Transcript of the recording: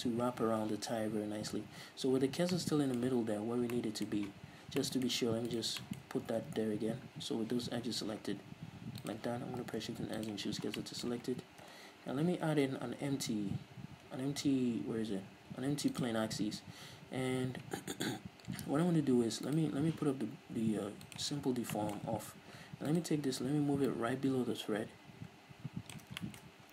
to wrap around the tie very nicely. So with the cursor still in the middle there, where we need it to be, just to be sure, let me just put that there again. So with those edges selected like that, I'm going to press Shift and S and choose cursor to select it. And let me add in an empty plane axis. And what I want to do is let me put up the simple deform off. And let me take this, let me move it right below the thread.